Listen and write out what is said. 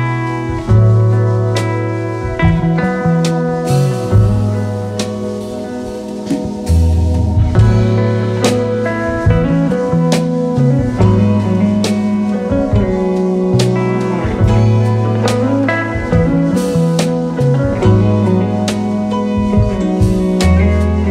(no speech)